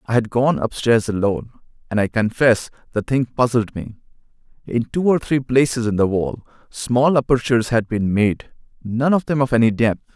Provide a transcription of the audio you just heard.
I had gone upstairs alone, and I confess the thing puzzled me. In 2 or 3 places in the wall, small apertures had been made, none of them of any depth.